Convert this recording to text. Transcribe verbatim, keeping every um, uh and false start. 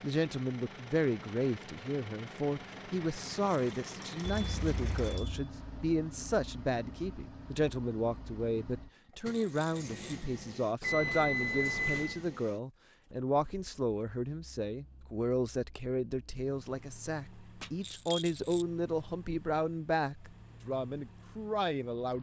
The gentleman looked very grave to hear her, for he was sorry that such a nice little girl should be in such bad keeping. The gentleman walked away, but turning round a few paces off, saw Diamond give his penny to the girl, and walking slower, heard him say: "Squirrels that carried their tails like a sack, each on his own little humpy brown back." Drummond, crying aloud